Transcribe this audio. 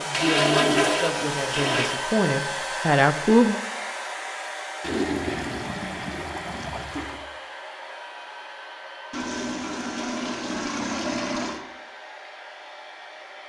Stuff would have been disappointed had our crew